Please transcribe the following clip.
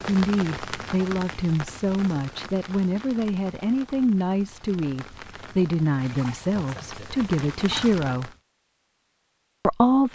Indeed, they loved him so much that whenever they had anything nice to eat, they denied themselves to give it to Shiro. For all